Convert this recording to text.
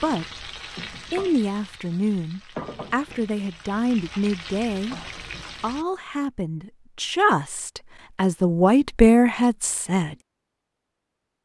But in the afternoon, after they had dined at midday, all happened just as the White Bear had said.